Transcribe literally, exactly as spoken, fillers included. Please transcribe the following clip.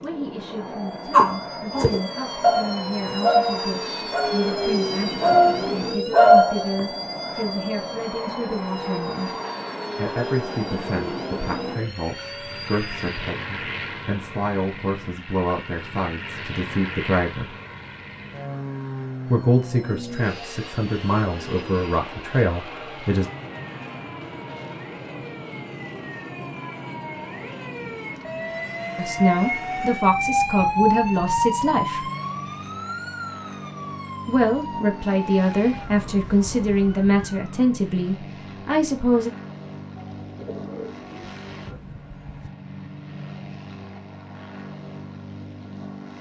When he issued from the tomb, Napoleon helped turn the hair out of a bush near Prince Andrew, walking hither and thither till the hair fled into the waterland. At every steep ascent the pack train halts, girths are tightened, and sly old horses blow out their sides to deceive the driver. Where gold seekers tramped six hundred miles over a rocky trail, it is now the fox's cub would have lost its life. Well, replied the other, after considering the matter attentively, I suppose it